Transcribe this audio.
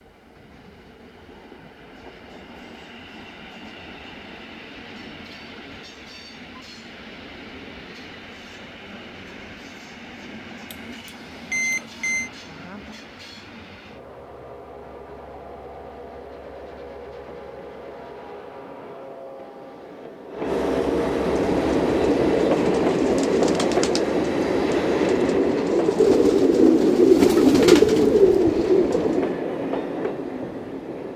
(no speech)